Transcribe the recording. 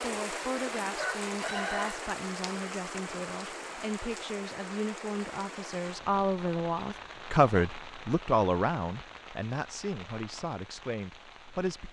There were photographs framed in brass buttons on her dressing table, and pictures of uniformed officers all over the walls. Covered, looked all around, and not seeing what he sought, exclaimed, "What has